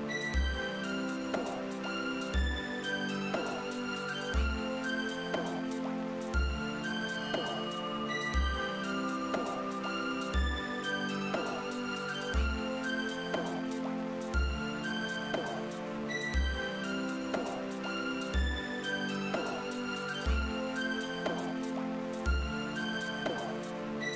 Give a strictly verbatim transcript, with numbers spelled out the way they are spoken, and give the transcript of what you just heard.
(no speech)